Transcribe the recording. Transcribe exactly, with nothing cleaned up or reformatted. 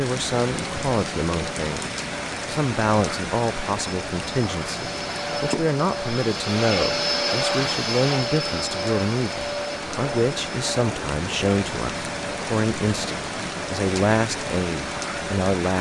There were some equality among things, some balance in all possible contingencies, which we are not permitted to know, lest we should learn indifference to good and evil, by which is sometimes shown to us, for an instant, as a last aid in our last